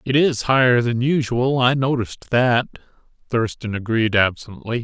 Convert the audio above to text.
"It is higher than usual, I noticed that," Thurston agreed absently.